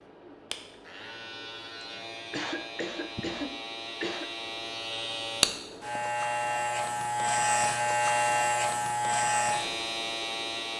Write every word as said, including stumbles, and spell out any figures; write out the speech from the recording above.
(no speech)